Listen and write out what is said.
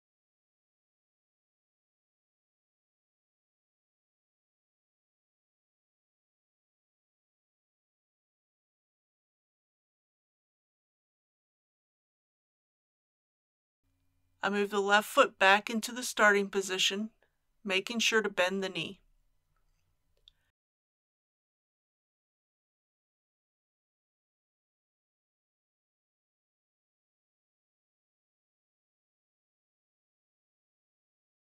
I move the left foot back into the starting position, making sure to bend the knee.